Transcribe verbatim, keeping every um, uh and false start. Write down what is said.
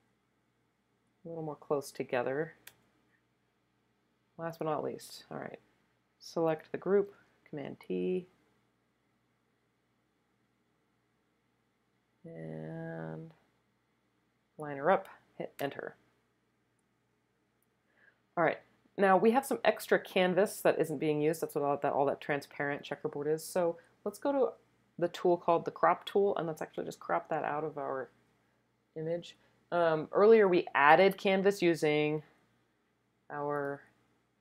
a little more close together. Last but not least, all right, select the group, Command T, and line her up, hit enter. All right, now we have some extra canvas that isn't being used. That's what all that, all that transparent checkerboard is. So let's go to the tool called the crop tool, and let's actually just crop that out of our image. Um, earlier we added canvas using our